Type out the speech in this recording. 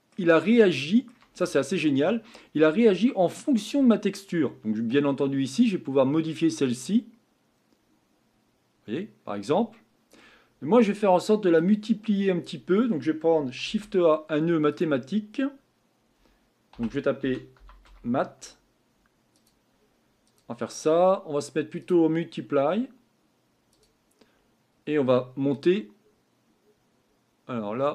il a réagi, ça c'est assez génial, il a réagi en fonction de ma texture. Donc bien entendu ici, je vais pouvoir modifier celle-ci. Vous voyez, par exemple. Et moi, je vais faire en sorte de la multiplier un petit peu. Donc je vais prendre Shift A, un nœud mathématique. Donc je vais taper mat. On va faire ça. On va se mettre plutôt au multiply. Et on va monter. Alors là,